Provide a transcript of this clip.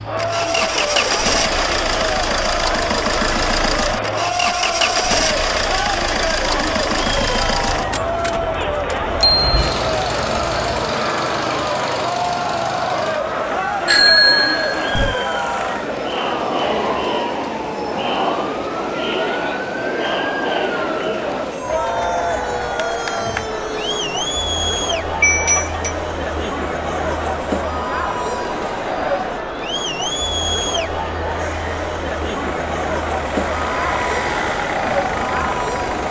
(no speech)